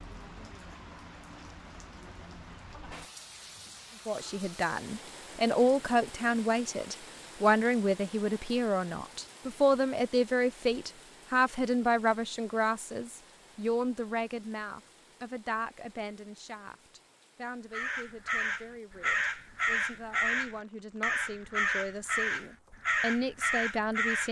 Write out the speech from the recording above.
What she had done, and all Coketown waited, wondering whether he would appear or not. Before them, at their very feet, half hidden by rubbish and grasses, yawned the ragged mouth of a dark, abandoned shaft. Bounderby, who had turned very red, was the only one who did not seem to enjoy the scene, and next day Bounderby